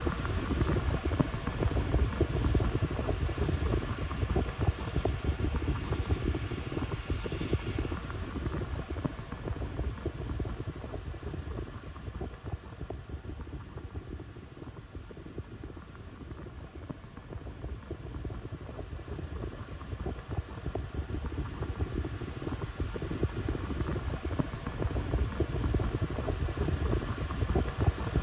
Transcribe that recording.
(no speech)